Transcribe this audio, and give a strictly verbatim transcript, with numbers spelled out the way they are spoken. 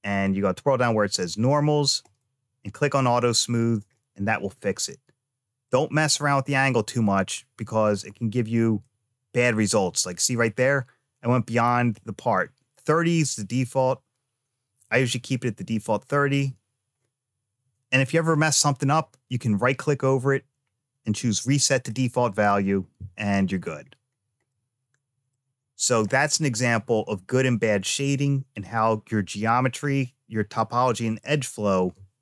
and you got to scroll down where it says normals and click on auto smooth, and that will fix it. Don't mess around with the angle too much because it can give you bad results. Like see right there, I went beyond the part. thirty is the default. I usually keep it at the default thirty. And if you ever mess something up, you can right click over it and choose reset to default value, and you're good. So that's an example of good and bad shading and how your geometry, your topology, and edge flow